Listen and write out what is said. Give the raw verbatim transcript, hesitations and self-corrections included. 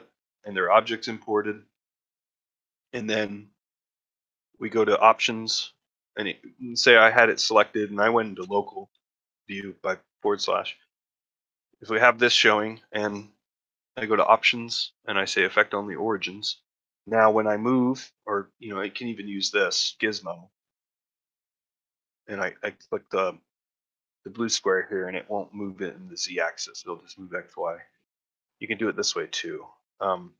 and their objects imported. And then we go to options, and it, say I had it selected and I went into local view by forward slash. If we have this showing and I go to options and I say affect only origins, now when I move, or you know, I can even use this gizmo, and I, I click the the blue square here, and it won't move it in the Z-axis. It'll just move X, Y. You can do it this way too. Um,